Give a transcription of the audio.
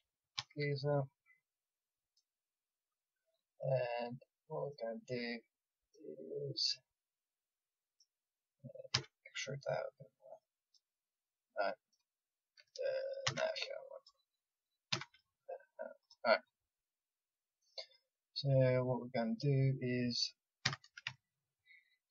keys up, and what we're going to do is extrude that a bit more. No, actually I want. Alright. So what we're going to do is